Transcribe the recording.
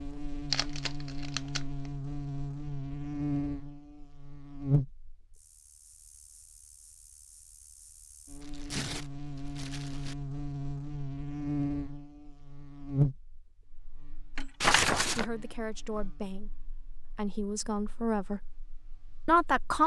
He heard the carriage door bang, and he was gone forever. Not that